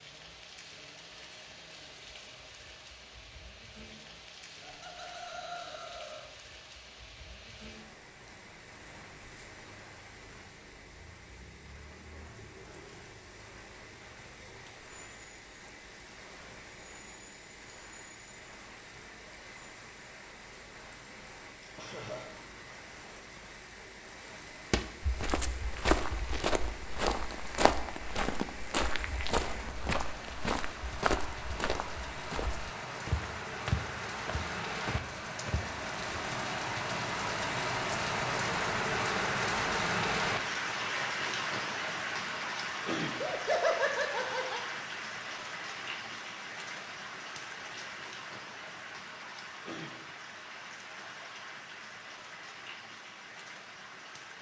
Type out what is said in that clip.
(no speech)